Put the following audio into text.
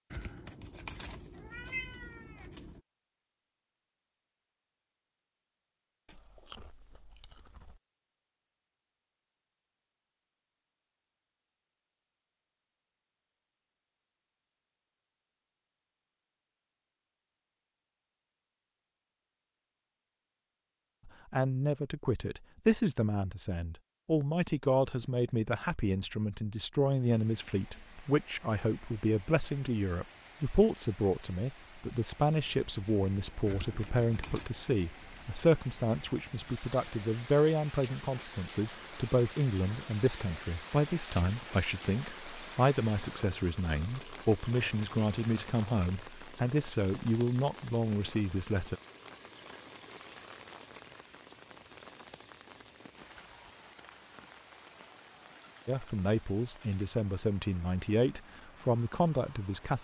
and never to quit it. This is the man to send. Almighty God has made me the happy instrument in destroying the enemy's fleet, which I hope will be a blessing to Europe. Reports are brought to me that the Spanish ships of war in this port are preparing to put to sea, a circumstance which must be productive of very unpleasant consequences to both England and this country. By this time, I should think, either my successor is named, or permission is granted me to come home, and if so, you will not long receive this letter. From Naples in December 1798, from the conduct of his Catholic